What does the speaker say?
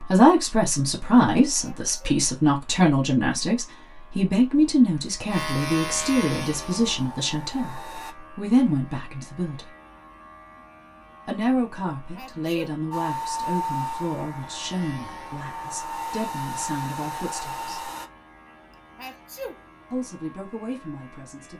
As I expressed some surprise at this piece of nocturnal gymnastics, he begged me to notice carefully the exterior disposition of the chateau. We then went back into the building. A narrow carpet laid on the waxed oaken floor which shone like glass, deadened the sound of our footsteps. Impulsively broke away from my presence to